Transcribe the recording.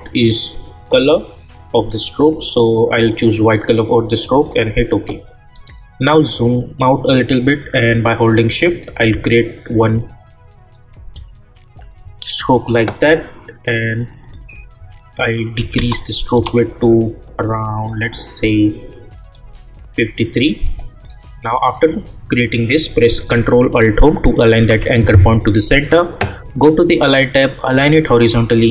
is color of the stroke, so I'll choose white color for the stroke and hit OK. Now zoom out a little bit, and by holding shift I'll create one stroke like that, and I decrease the stroke width to around, let's say, 53. Now after creating this, press Ctrl Alt Home to align that anchor point to the center. Go to the Align tab, align it horizontally